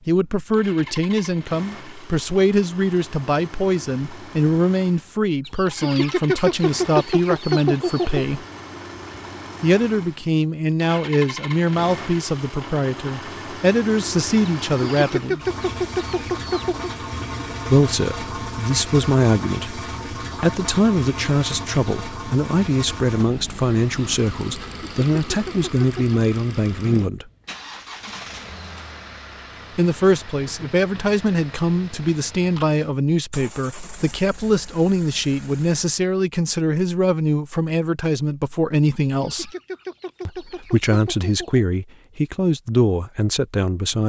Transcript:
He would prefer to retain his income, persuade his readers to buy poison, and remain free, personally, from touching the stuff he recommended for pay. The editor became, and now is, a mere mouthpiece of the proprietor. Editors succeed each other rapidly. Well, sir, this was my argument. At the time of the Chartist trouble, an idea spread amongst financial circles that an attack was going to be made on the Bank of England. In the first place, if advertisement had come to be the standby of a newspaper, the capitalist owning the sheet would necessarily consider his revenue from advertisement before anything else. Which answered his query. He closed the door and sat down beside